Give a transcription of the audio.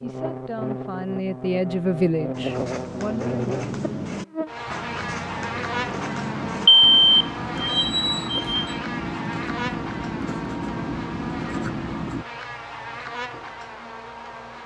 He sat down finally at the edge of a village, wondering...